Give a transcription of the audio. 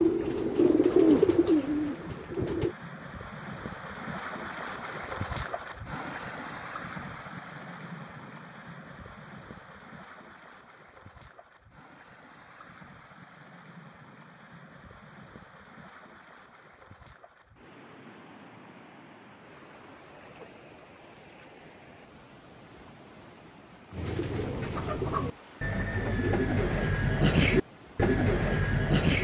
(no speech)